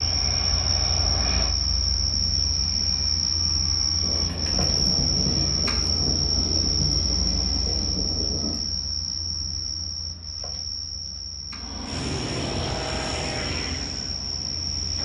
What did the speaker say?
(no speech)